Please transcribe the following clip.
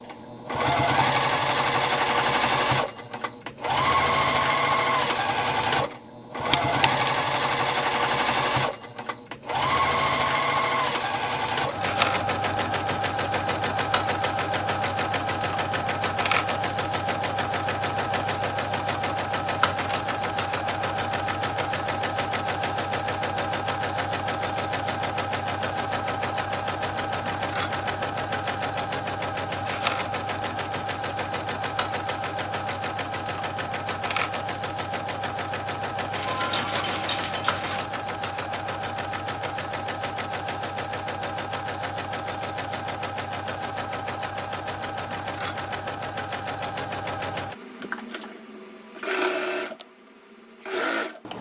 (no speech)